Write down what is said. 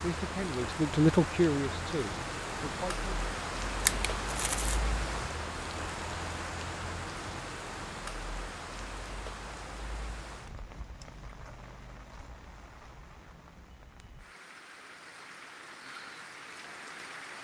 These penguins looked a little curious too.